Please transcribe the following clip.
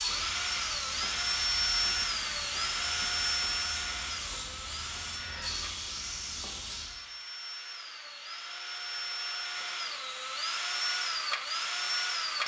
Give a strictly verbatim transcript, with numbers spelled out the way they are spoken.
(no speech)